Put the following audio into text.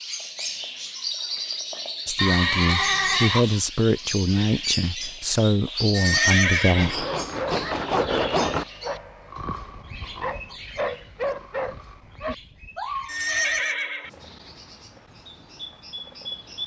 The idea he had a spiritual nature so all undeveloped.